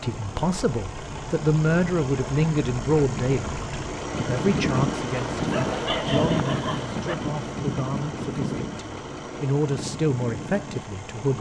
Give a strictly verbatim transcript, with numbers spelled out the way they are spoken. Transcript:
impossible that the murderer would have lingered in broad daylight, with every chance against him, long enough to strip off the garments of his victim, in order still more effectively to hood